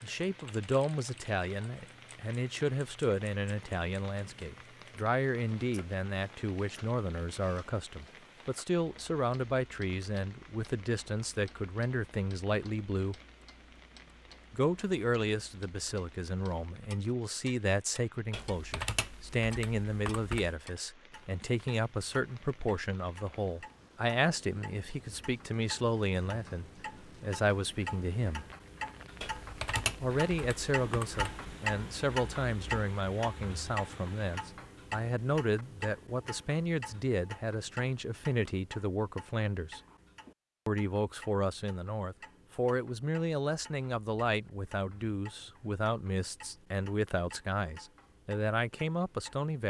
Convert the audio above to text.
The shape of the dome was Italian, and it should have stood in an Italian landscape, drier indeed than that to which northerners are accustomed, but still surrounded by trees and with a distance that could render things lightly blue. Go to the earliest of the basilicas in Rome, and you will see that sacred enclosure, standing in the middle of the edifice, and taking up a certain proportion of the whole. I asked him if he could speak to me slowly in Latin, as I was speaking to him. Already at Saragossa, and several times during my walking south from thence, I had noted that what the Spaniards did had a strange affinity to the work of Flanders. The word evokes for us in the north, for it was merely a lessening of the light without dews, without mists, and without skies, that I came up a stony valley